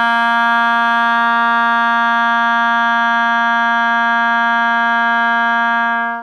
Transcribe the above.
(no speech)